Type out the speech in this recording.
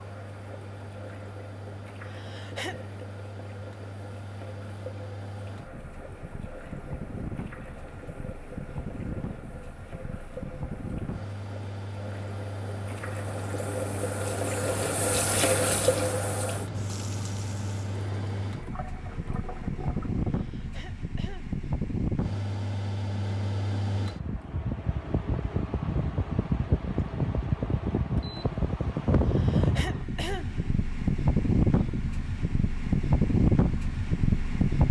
(no speech)